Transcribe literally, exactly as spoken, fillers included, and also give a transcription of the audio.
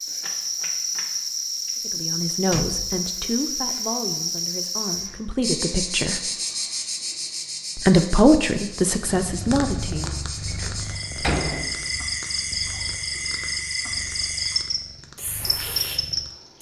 on his nose, and two fat volumes under his arm completed the picture. And of poetry, the success is not attained.